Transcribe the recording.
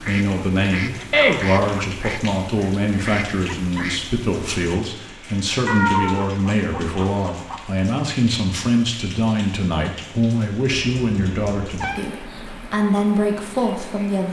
You know the name. Large Portmanteau manufacturers in Spitalfields and certain to be Lord Mayor before long. I am asking some friends to dine tonight, whom I wish you and your daughter to... And then break forth from the